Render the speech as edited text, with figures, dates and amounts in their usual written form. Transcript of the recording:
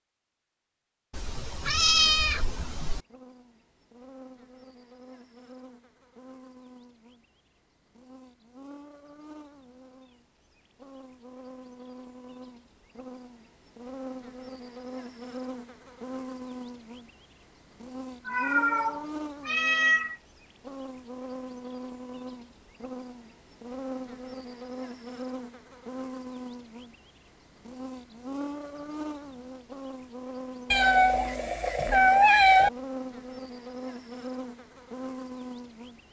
(no speech)